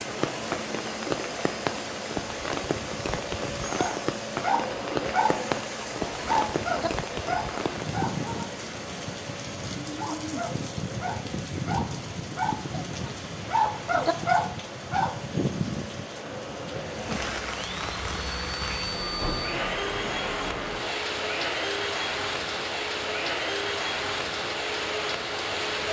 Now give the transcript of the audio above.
(no speech)